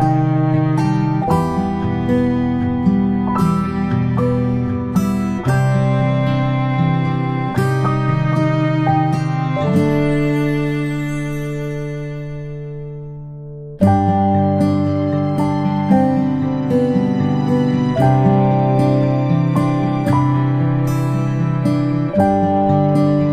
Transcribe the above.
(no speech)